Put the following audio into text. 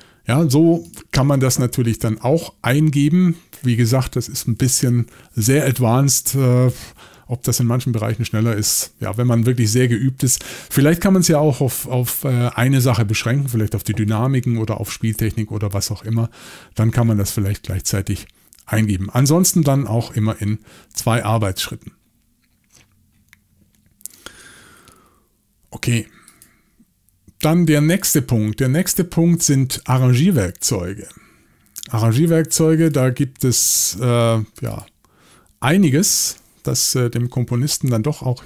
Ja, so kann man das natürlich dann auch eingeben. Wie gesagt, das ist ein bisschen sehr advanced. Ob das in manchen Bereichen schneller ist, ja, wenn man wirklich sehr geübt ist. Vielleicht kann man es ja auch auf eine Sache beschränken, vielleicht auf die Dynamiken oder auf Spieltechnik oder was auch immer. Dann kann man das vielleicht gleichzeitig eingeben. Ansonsten dann auch immer in 2 Arbeitsschritten. Okay. Dann der nächste Punkt. Der nächste Punkt sind Arrangierwerkzeuge. Arrangierwerkzeuge, da gibt es ja einiges, das dem Komponisten dann doch auch